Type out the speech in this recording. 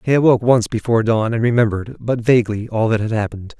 He awoke once before dawn and remembered, but vaguely, all that had happened.